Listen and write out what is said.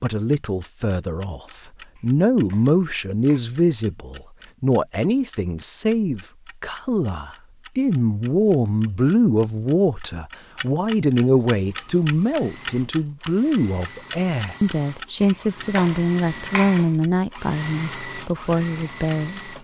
but a little further off, no motion is visible, nor anything save colour, dim warm blue of water, widening away to melt into blue of air. Dead, she insisted on being left alone in the night by him before he was buried.